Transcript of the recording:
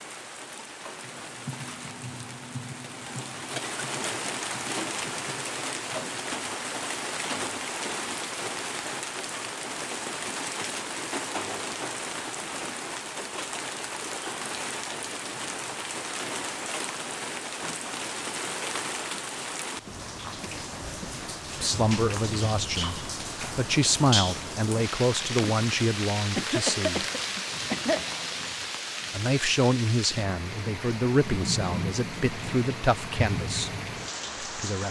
Slumber of exhaustion, but she smiled and lay close to the one she had longed to see. A knife shone in his hand, and they heard the ripping sound as it bit through the tough canvas. To the